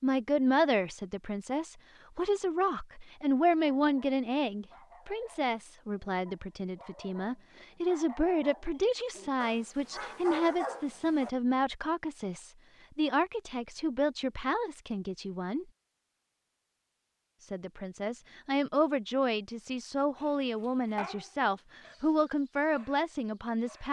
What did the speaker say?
"My good mother," said the princess, "what is a rock, and where may one get an egg?" "Princess," replied the pretended Fatima, "it is a bird of prodigious size which inhabits the summit of Mount Caucasus. The architects who built your palace can get you one." Said the princess, "I am overjoyed to see so holy a woman as yourself, who will confer a blessing upon this palace.